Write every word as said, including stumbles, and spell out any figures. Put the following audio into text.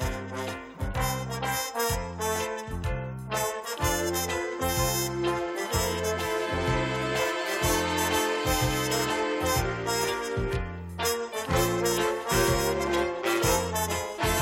(no speech)